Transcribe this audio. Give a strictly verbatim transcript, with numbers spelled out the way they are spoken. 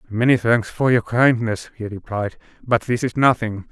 "Many thanks for your kindness," he replied, "but this is nothing.